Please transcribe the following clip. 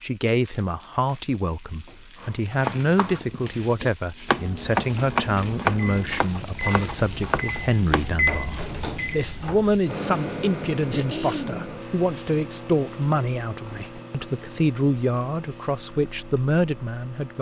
She gave him a hearty welcome, and he had no difficulty whatever in setting her tongue in motion upon the subject of Henry Dunbar. "This woman is some impudent impostor who wants to extort money out of me," to the cathedral yard, across which the murdered man had gone.